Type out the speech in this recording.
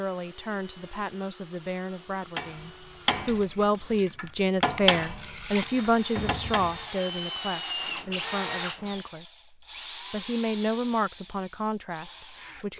necessarily turned to the Patmos of the Baron of Bradwardine, who was well pleased with Janet's fare, and a few bunches of straw stowed in the cleft in the front of the sand cliff; but he made no remarks upon a contrast which